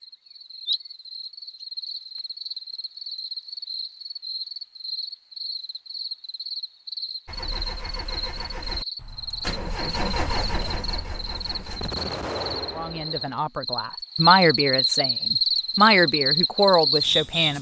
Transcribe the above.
End of an opera glass, Meyerbeer is saying. Meyerbeer, who quarreled with Chopin